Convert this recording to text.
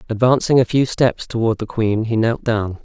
Advancing a few steps toward the queen, he knelt down.